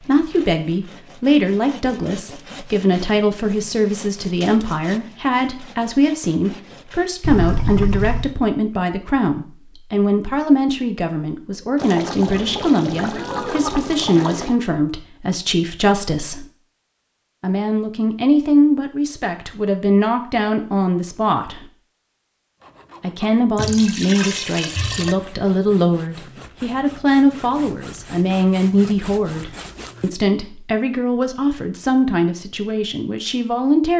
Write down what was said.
Matthew Begbie, later, like Douglas, given a title for his services to the Empire, had, as we have seen, first come out under direct appointment by the Crown, and when parliamentary government was organized in British Columbia, his position was confirmed as Chief Justice. A man looking anything but respect would have been knocked down on the spot. I ken a body made a strife, he looked a little lowered. He had a clan of followers, amang a needy horde. Instant, every girl was offered some kind of situation which she voluntarily